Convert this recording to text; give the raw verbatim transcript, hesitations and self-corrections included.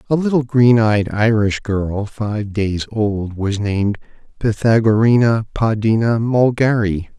A little green-eyed Irish girl, five days old, was named Pythagorina Podina Mulgari.